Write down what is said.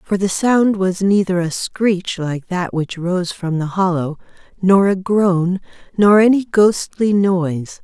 for the sound was neither a screech like that which rose from the hollow, nor a groan, nor any ghostly noise.